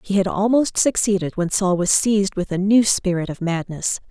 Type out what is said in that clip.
He had almost succeeded when Saul was seized with a new spirit of madness.